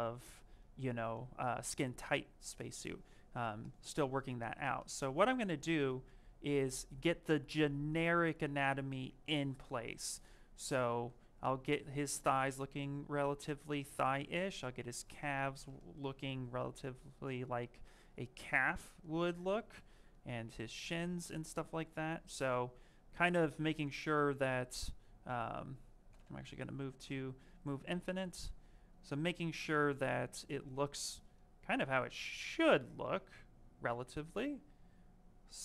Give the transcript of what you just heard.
of, skin tight spacesuit. Still working that out. So what I'm going to do is get the generic anatomy in place. So I'll get his thighs looking relatively thigh-ish. I'll get his calves looking relatively like a calf would look, and his shins and stuff like that. So kind of making sure that I'm actually going to move infinite. So making sure that it looks kind of how it should look relatively.